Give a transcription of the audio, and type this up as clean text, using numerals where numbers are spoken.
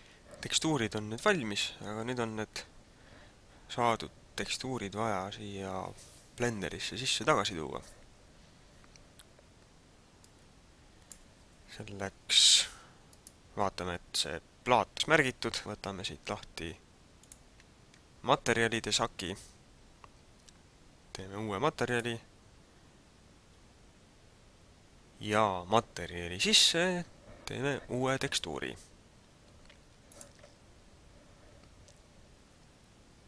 Tekstuurid on nüüd valmis, aga nüüd on need saadud tekstuurid vaja siia Blenderisse sisse tagasi tuua. Selleks vaatame, et see plaat on märgitud, võtame siit lahti materjalide saki, teeme uue materjali ja materjali sisse teeme uue tekstuuri.